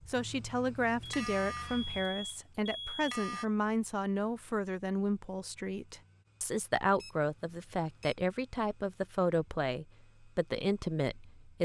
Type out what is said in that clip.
So she telegraphed to Derek from Paris, and at present her mind saw no further than Wimpole Street. This is the outgrowth of the fact that every type of the photoplay, but the intimate,